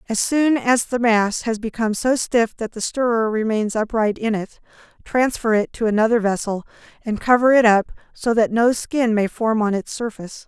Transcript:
As soon as the mass has become so stiff that the stirrer remains upright in it, transfer it to another vessel and cover it up so that no skin may form on its surface.